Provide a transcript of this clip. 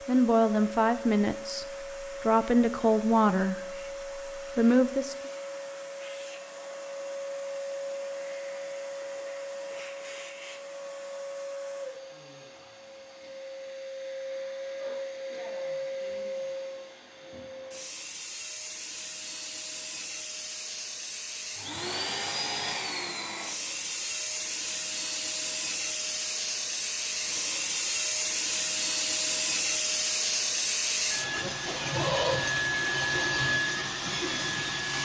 Then boil them 5 minutes. Drop into cold water. Remove the skin.